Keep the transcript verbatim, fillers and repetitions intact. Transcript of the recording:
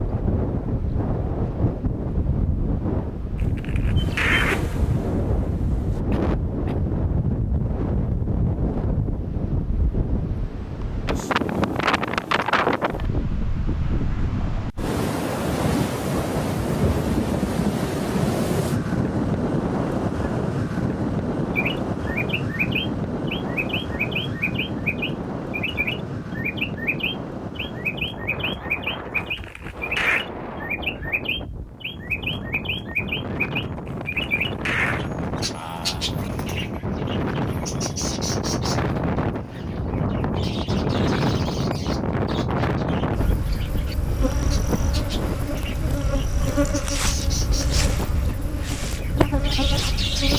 (no speech)